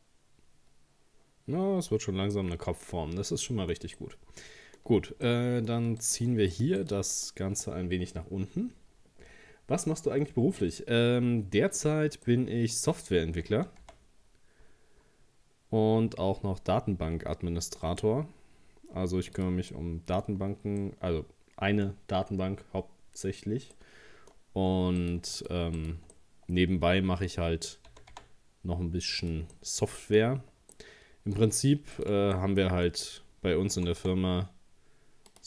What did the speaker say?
Ja, es wird schon langsam eine Kopfform. Das ist schon mal richtig gut. Gut, dann ziehen wir hier das Ganze ein wenig nach unten. Was machst du eigentlich beruflich? Derzeit bin ich Softwareentwickler und auch noch Datenbankadministrator. Also ich kümmere mich um Datenbanken, also eine Datenbank hauptsächlich. Und nebenbei mache ich halt noch ein bisschen Software. Im Prinzip haben wir halt bei uns in der Firma